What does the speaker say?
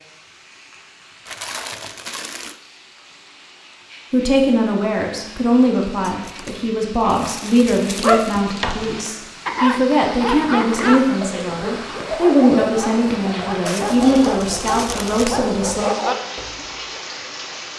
who, taken unawares, could only reply that he was Bobs, leader of the Cape Mountain Police. You forget, they can't notice anything, said Robert. They wouldn't notice anything out of the way, even if they were scalped or roasted into slow.